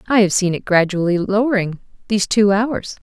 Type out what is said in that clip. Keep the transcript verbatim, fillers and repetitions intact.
I have seen it gradually lowering these two hours.